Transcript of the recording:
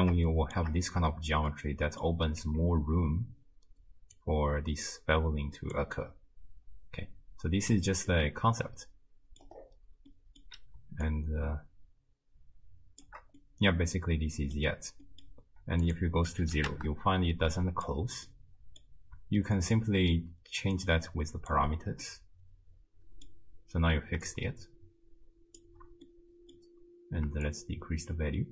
you will have this kind of geometry that opens more room for this beveling to occur. Okay, so this is just a concept. And yeah, basically this is it. And if it goes to 0, you'll find it doesn't close. You can simply change that with the parameters. So now you fixed it. And let's decrease the value.